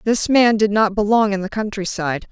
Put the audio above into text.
This man did not belong in the countryside.